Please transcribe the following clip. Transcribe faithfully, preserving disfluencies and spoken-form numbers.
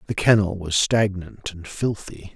The kennel was stagnant and filthy.